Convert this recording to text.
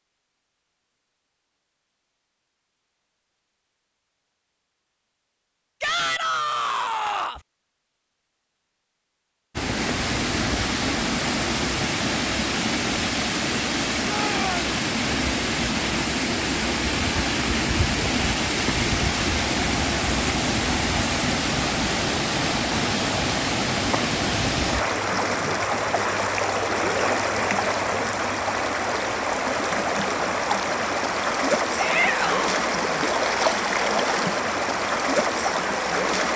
Get off!